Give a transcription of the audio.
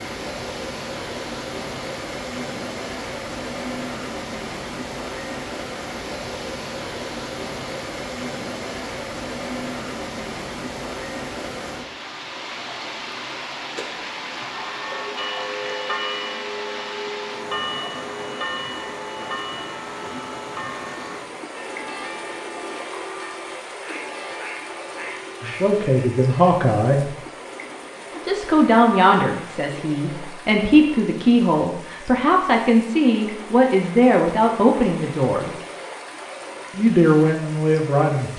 Located in Hawkeye. Just go down yonder, says he, and peep through the keyhole. Perhaps I can see what is there without opening the door. You dear women live right in